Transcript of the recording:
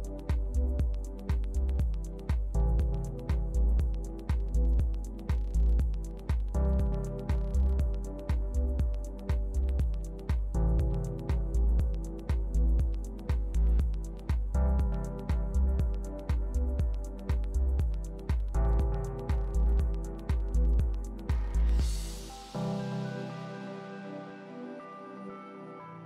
(no speech)